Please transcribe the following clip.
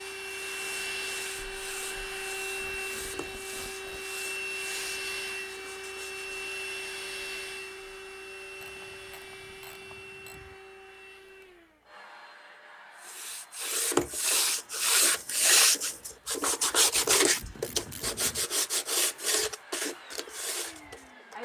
(no speech)